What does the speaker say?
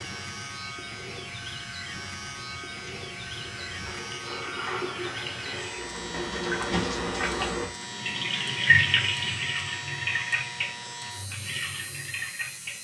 (no speech)